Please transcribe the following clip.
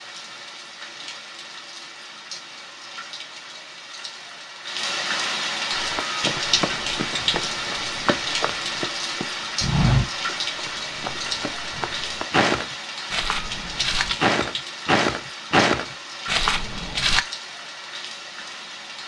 (no speech)